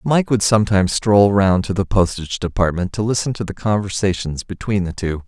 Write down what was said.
Mike would sometimes stroll round to the postage department to listen to the conversations between the two.